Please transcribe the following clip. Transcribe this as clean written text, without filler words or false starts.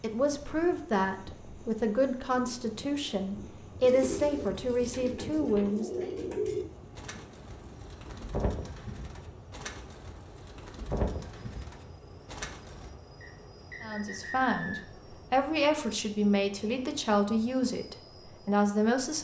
It was proved that, with a good constitution, it is safer to receive 2 wounds sound is found. Every effort should be made to lead the child to use it, and as the most